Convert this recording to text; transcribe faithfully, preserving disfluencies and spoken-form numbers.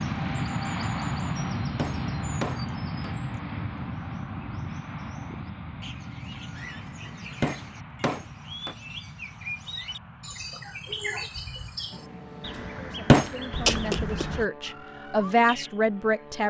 Methodist Church, a vast red brick tabernacle